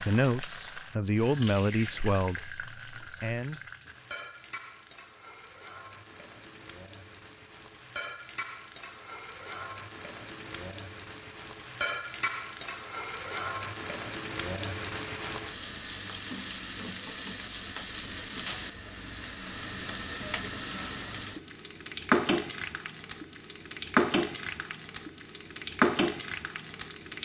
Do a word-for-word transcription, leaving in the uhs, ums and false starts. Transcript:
The notes of the old melody swelled, and